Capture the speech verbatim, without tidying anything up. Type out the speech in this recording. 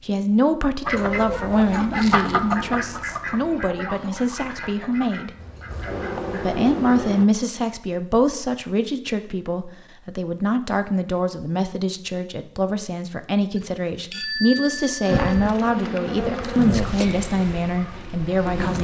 She has no particular love for women, indeed, and trusts nobody but Missus Saxby, her maid. But Aunt Martha and Missus Saxby are both such rigid church people that they would not darken the doors of the Methodist Church at Plover Sands for any consideration. Needless to say, I am not allowed to go either. Women's claim Destiny Manor and thereby causing